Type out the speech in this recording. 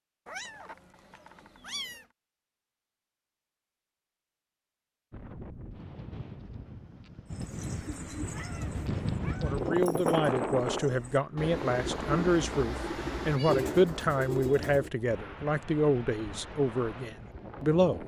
What a real delight it was to have got me at last under his roof, and what a good time we would have together, like the old days over again. Below.